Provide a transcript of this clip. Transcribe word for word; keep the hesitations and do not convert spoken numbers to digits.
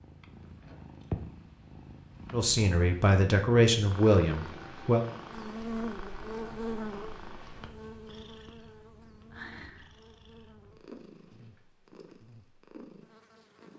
Scenery by the decoration of William. Well,